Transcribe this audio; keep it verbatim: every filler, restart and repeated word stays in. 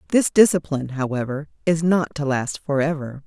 This discipline, however, is not to last forever.